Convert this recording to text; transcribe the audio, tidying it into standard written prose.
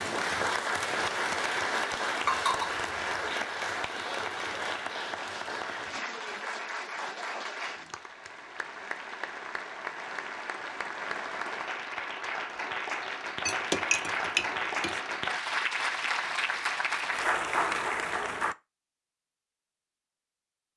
(no speech)